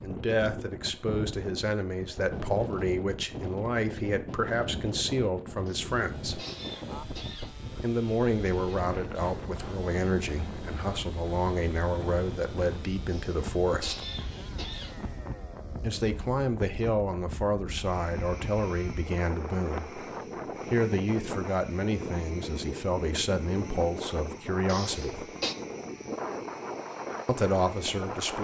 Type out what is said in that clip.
and death that exposed to his enemies that poverty which in life he had perhaps concealed from his friends. In the morning they were routed out with early energy and hustled along a narrow road that led deep into the forest. As they climbed the hill on the farther side, artillery began to boom. Here the youth forgot many things as he felt a sudden impulse of curiosity. The mounted officer displayed